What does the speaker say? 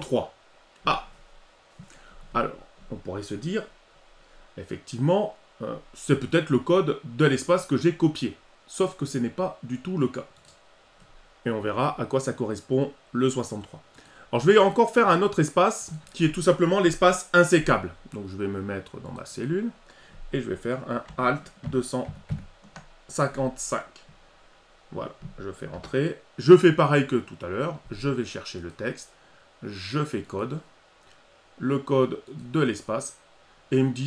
3. Ah. Alors, on pourrait se dire, effectivement, c'est peut-être le code de l'espace que j'ai copié. Sauf que ce n'est pas du tout le cas. Et on verra à quoi ça correspond le 63. Alors, je vais encore faire un autre espace, qui est tout simplement l'espace insécable. Donc, je vais me mettre dans ma cellule, et je vais faire un Alt 255. Voilà, je fais entrer. Je fais pareil que tout à l'heure. Je vais chercher le texte. Je fais code. Le code de l'espace. Et il me dit